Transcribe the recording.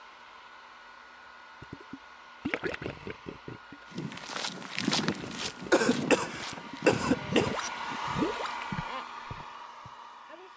(no speech)